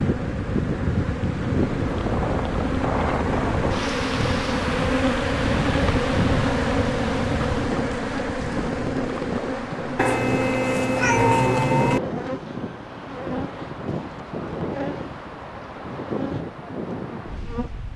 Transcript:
(no speech)